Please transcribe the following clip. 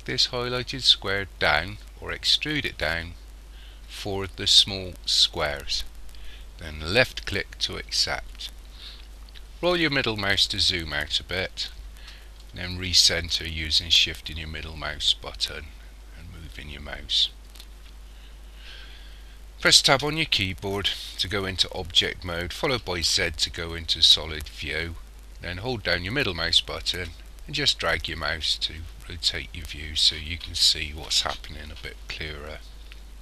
this highlighted square down or extrude it down for the small squares. Then left click to accept. Roll your middle mouse to zoom out a bit, then recenter using shifting your middle mouse button and moving your mouse. Press tab on your keyboard to go into object mode, followed by Z to go into solid view. Then hold down your middle mouse button and just drag your mouse to rotate your view so you can see what's happening a bit clearer.